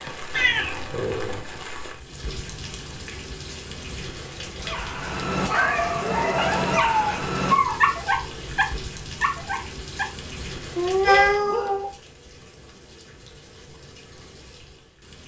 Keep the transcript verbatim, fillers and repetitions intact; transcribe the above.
No.